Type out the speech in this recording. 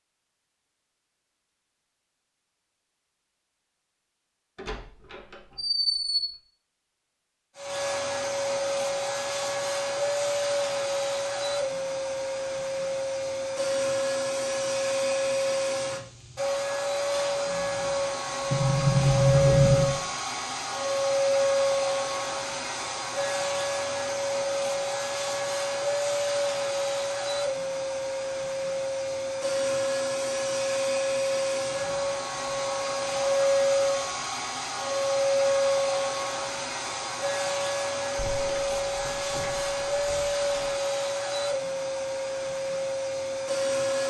(no speech)